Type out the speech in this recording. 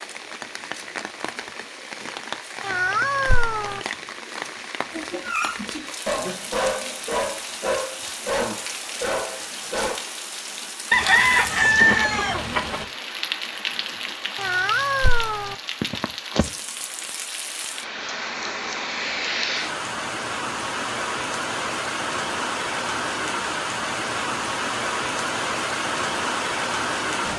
(no speech)